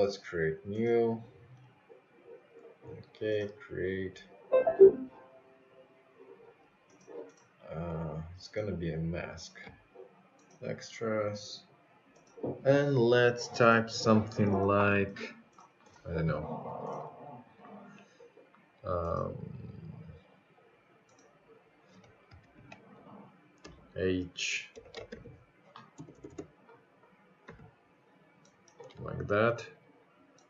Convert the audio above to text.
Let's create new. Okay, create. It's gonna be a mask. Extras. And let's type something like, I don't know. H. Like that.